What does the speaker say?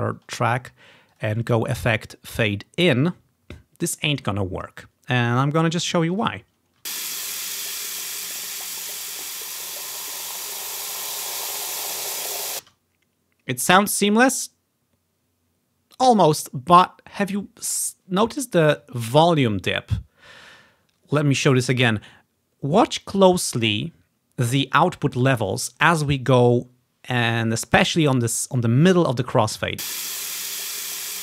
our track and go effect fade in, this ain't gonna work. And I'm gonna just show you why. It sounds seamless, almost, but have you noticed the volume dip? Let me show this again. Watch closely the output levels as we go, and especially on the middle of the crossfade.